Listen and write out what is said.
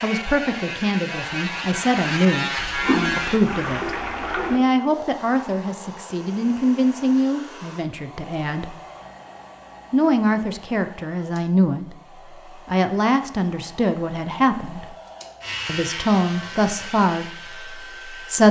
I was perfectly candid with him. I said I knew, and approved of it. "May I hope that Arthur has succeeded in convincing you?" I ventured to add. Knowing Arthur's character as I knew it, I at last understood what had happened. Of his tone thus far,